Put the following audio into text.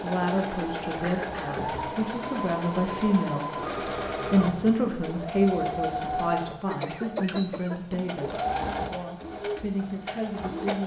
The ladder approached a red cell, which was surrounded by females. In the center of whom Hayward was surprised to find his missing friend David, pinning his head with a